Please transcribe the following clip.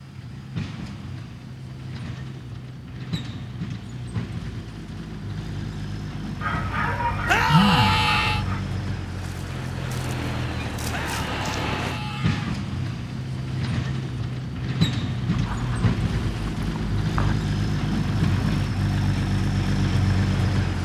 (no speech)